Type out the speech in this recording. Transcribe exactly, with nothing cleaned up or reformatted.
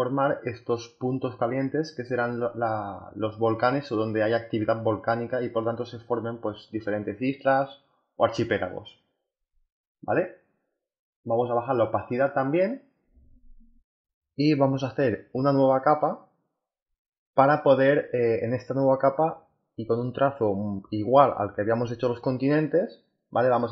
formar estos puntos calientes que serán la, los volcanes o donde hay actividad volcánica y por tanto se formen pues diferentes islas o archipiélagos. ¿Vale? Vamos a bajar la opacidad también y vamos a hacer una nueva capa para poder eh, en esta nueva capa y con un trazo igual al que habíamos hecho los continentes, ¿vale? Vamos